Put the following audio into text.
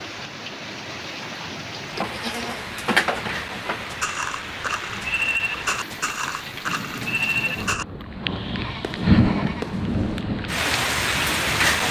(no speech)